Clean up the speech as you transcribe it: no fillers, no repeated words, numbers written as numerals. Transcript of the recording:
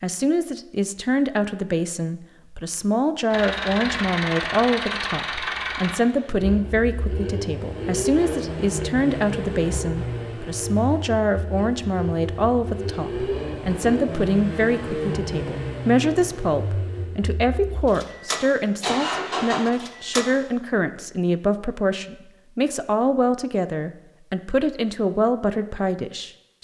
As soon as it is turned out of the basin, put a small jar of orange marmalade all over the top, and send the pudding very quickly to table. As soon as it is turned out of the basin, put a small jar of orange marmalade all over the top, and send the pudding very quickly to table. Measure this pulp, and to every quart stir in salt, nutmeg, sugar, and currants in the above proportion. Mix all well together, and put it into a well-buttered pie dish.